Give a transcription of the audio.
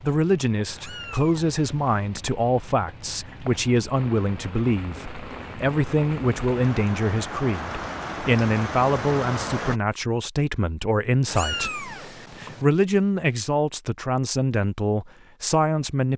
The religionist closes his mind to all facts which he is unwilling to believe, everything which will endanger his creed, in an infallible and supernatural statement or insight. Religion exalts the transcendental, science manipulates